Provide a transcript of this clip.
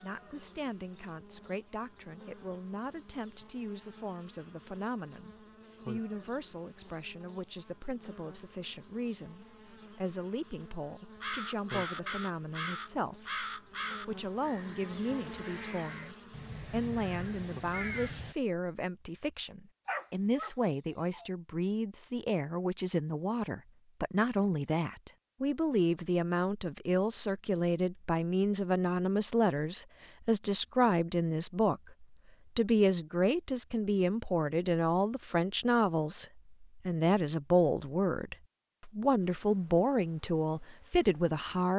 Notwithstanding Kant's great doctrine, it will not attempt to use the forms of the phenomenon, the universal expression of which is the principle of sufficient reason, as a leaping pole to jump over the phenomenon itself, which alone gives meaning to these forms, and land in the boundless sphere of empty fiction. In this way, the oyster breathes the air which is in the water, but not only that. We believe the amount of ill circulated by means of anonymous letters, as described in this book, to be as great as can be imported in all the French novels, and that is a bold word. Wonderful boring tool, fitted with a hard